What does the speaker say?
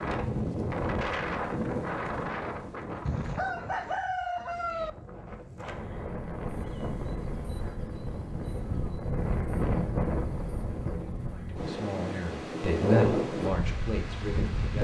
Small air. They metal, large plates riveted together.